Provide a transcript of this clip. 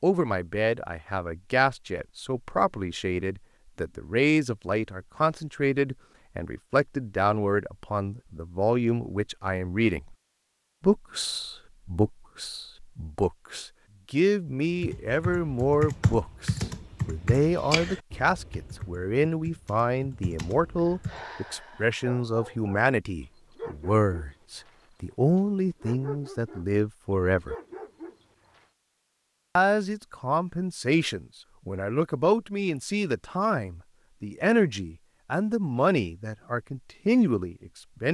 Over my bed, I have a gas jet so properly shaded that the rays of light are concentrated and reflected downward upon the volume which I am reading. Books, books, books. Give me ever more books, for they are the caskets wherein we find the immortal expressions of humanity, words, the only things that live forever. As its compensations, when I look about me and see the time, the energy, and the money that are continually expended